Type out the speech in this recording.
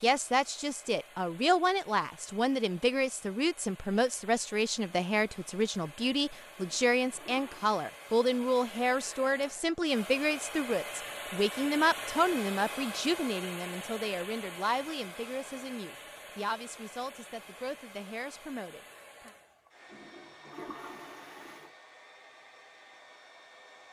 Yes, that's just it. A real one at last. One that invigorates the roots and promotes the restoration of the hair to its original beauty, luxuriance, and color. Golden Rule Hair Restorative simply invigorates the roots, waking them up, toning them up, rejuvenating them until they are rendered lively and vigorous as in youth. The obvious result is that the growth of the hair is promoted.